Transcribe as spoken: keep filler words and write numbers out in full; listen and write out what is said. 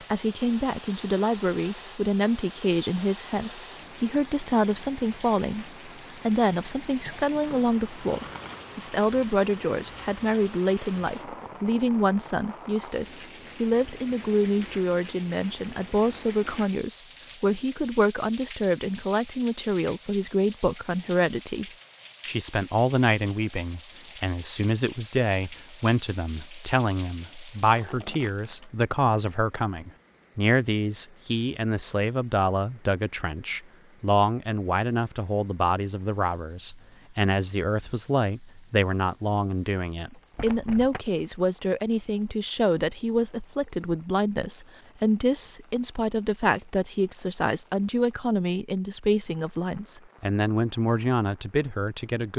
As he came back into the library with an empty cage in his hand, he heard the sound of something falling, and then of something scuttling along the floor. His elder brother George had married late in life, leaving one son, Eustace. He lived in the gloomy Georgian mansion at Borlsover-Conyers, where he could work undisturbed in collecting material for his great book on heredity. She spent all the night in weeping, and as soon as it was day, went to them, telling them, by her tears, the cause of her coming. Near these, he and the slave Abdallah dug a trench, long and wide enough to hold the bodies of the robbers, and as the earth was light, they were not long in doing it. In no case was there anything to show that he was afflicted with blindness, and this in spite of the fact that he exercised undue economy in the spacing of lines. And then went to Morgiana to bid her to get a good